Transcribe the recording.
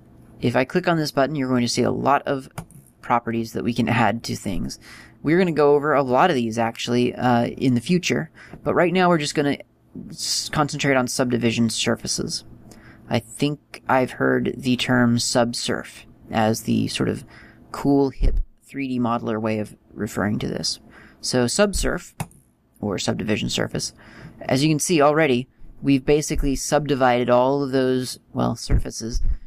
If I click on this button, you're going to see a lot of properties that we can add to things. We're going to go over a lot of these actually in the future, but right now we're just going to concentrate on subdivision surfaces. I think I've heard the term subsurf as the sort of cool, hip 3D modeler way of referring to this. So subsurf, or subdivision surface, as you can see already, we've basically subdivided all of those, well, surfaces